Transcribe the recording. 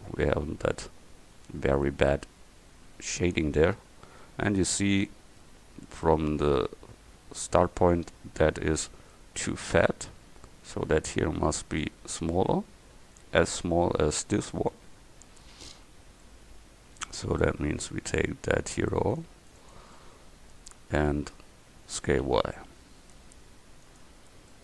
we have that very bad shading there, and you see from the start point that is too fat, so that here must be smaller, as small as this one. So that means we take that hero and scale Y.